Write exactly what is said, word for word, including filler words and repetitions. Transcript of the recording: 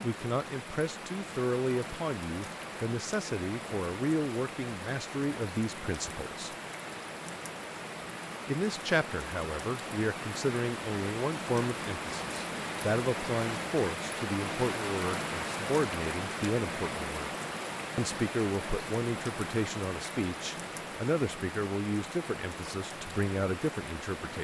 We cannot impress too thoroughly upon you the necessity for a real working mastery of these principles. In this chapter, however, we are considering only one form of emphasis, that of applying force to the important word and subordinating the unimportant word. One speaker will put one interpretation on a speech, another speaker will use different emphasis to bring out a different interpretation.